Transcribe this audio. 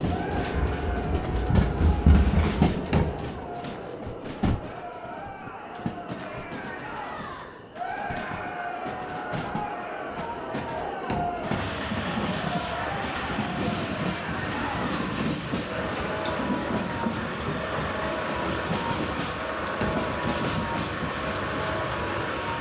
(no speech)